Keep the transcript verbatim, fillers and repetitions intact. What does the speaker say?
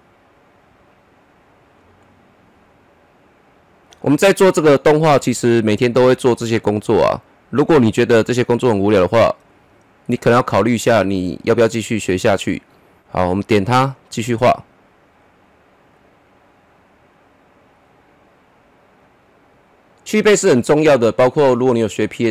我们在做这个动画，其实每天都会做这些工作啊。如果你觉得这些工作很无聊的话，你可能要考虑一下，你要不要继续学下去。好，我们点它继续画。去背是很重要的，包括如果你有学 P